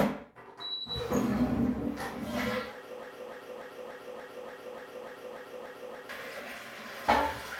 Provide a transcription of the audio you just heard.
(no speech)